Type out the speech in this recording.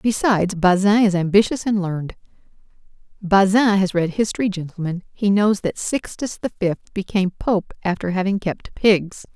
Besides, Bazin is ambitious and learned. Bazin has read history, gentlemen. He knows that Sixtus V became pope after having kept pigs.